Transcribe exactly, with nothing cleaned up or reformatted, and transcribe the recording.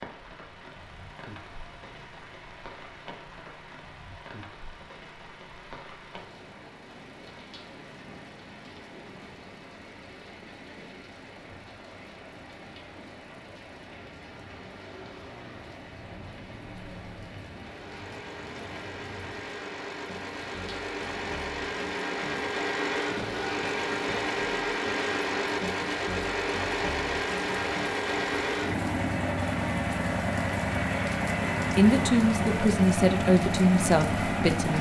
In the tombs the prisoner said it over to himself bitterly.